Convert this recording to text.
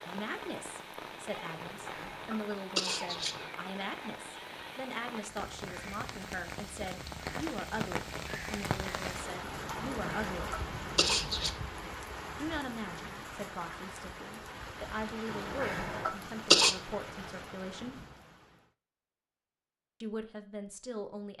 "I'm Agnes," said Agnes, and the little girl said, "I am Agnes." Then Agnes thought she was mocking her and said, "You are ugly." And the little girl said, "You are ugly." "Do not imagine," said Flossie stiffly, "that I believe a word of the contemptible reports in circulation." She would have been still only